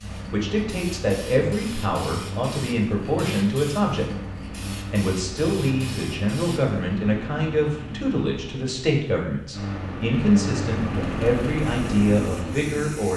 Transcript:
which dictates that every power ought to be in proportion to its object, and would still leave the general government in a kind of tutelage to the state governments, inconsistent with every idea of vigor or